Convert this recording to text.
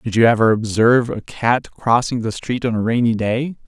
Did you ever observe a cat crossing the street on a rainy day?